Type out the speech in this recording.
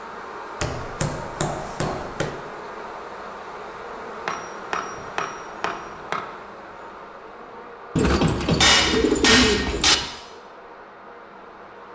(no speech)